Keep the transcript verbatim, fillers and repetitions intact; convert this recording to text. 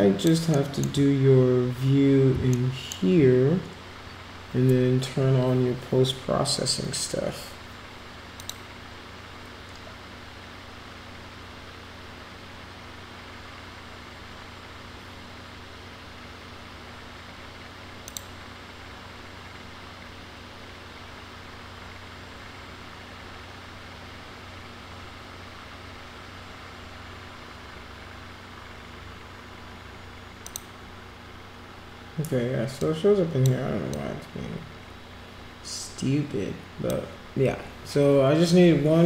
I just have to do your view in here and then turn on your post-processing stuff. Okay, yeah, so it shows up in here. I don't know why it's being stupid, but yeah. So I just need one